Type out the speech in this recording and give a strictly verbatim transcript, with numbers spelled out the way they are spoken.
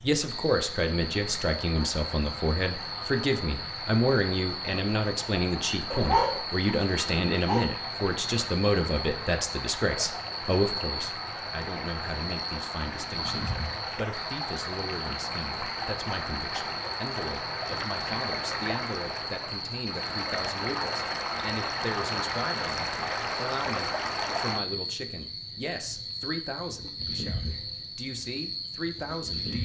"Yes, of course," cried Midyat, striking himself on the forehead. "Forgive me. I'm worrying you, and am not explaining the chief point, where you'd understand in a minute, for it's just the motive of it that's the disgrace. Oh, of course, I don't know how to make these fine distinctions, but a thief is lower than a scoundrel. That's my conviction. Envelope of my father's, the envelope that contained the three thousand rubles, and if there is inscribed on it, allow me, for my little chicken. Yes, three thousand, he shouted. Do you see? Three thousand. Do you